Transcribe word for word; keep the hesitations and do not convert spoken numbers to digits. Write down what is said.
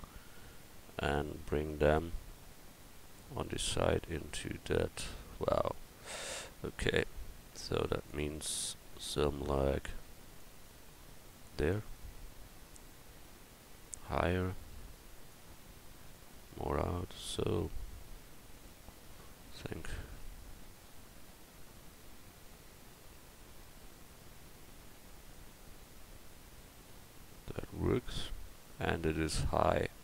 and bring them on this side into that. Wow. Okay, so that means some lag there, higher, more out. So I think that works, and it is high.